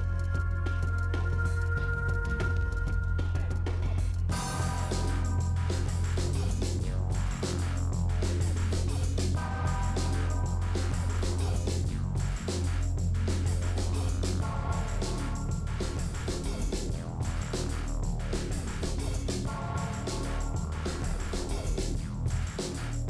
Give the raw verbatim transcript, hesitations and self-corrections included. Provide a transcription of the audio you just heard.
(no speech)